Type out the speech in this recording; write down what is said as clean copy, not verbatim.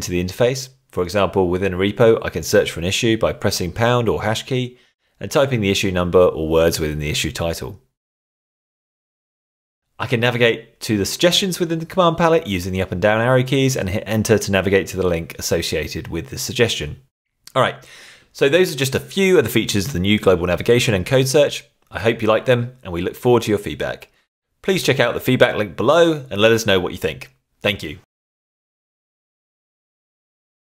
to the interface. For example, within a repo, I can search for an issue by pressing pound or hash key and typing the issue number or words within the issue title. I can navigate to the suggestions within the command palette using the up and down arrow keys and hit enter to navigate to the link associated with the suggestion. All right, so those are just a few of the features of the new global navigation and code search. I hope you like them and we look forward to your feedback. Please check out the feedback link below and let us know what you think. Thank you.